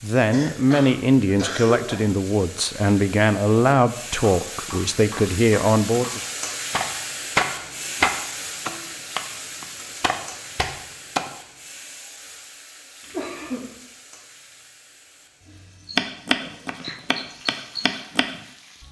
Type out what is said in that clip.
Then many Indians collected in the woods and began a loud talk which they could hear on board.